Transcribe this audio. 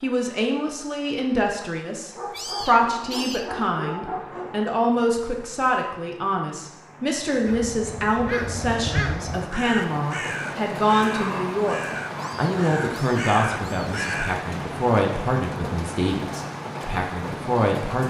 He was aimlessly industrious, crotchety but kind, and almost quixotically honest. Mr. and Mrs. Albert Sessions of Panama had gone to New York. I knew all the current gossip about Mrs. Packard before I had parted with Miss Davies.